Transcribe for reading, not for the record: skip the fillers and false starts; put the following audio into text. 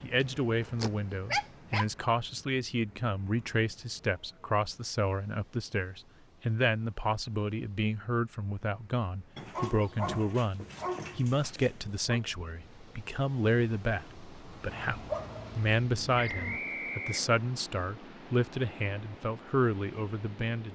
He edged away from the window, and as cautiously as he had come, retraced his steps across the cellar and up the stairs, and then, the possibility of being heard from without gone, he broke into a run. He must get to the sanctuary, become Larry the Bat. But how? The man beside him, at the sudden start, lifted a hand and felt hurriedly over the bandage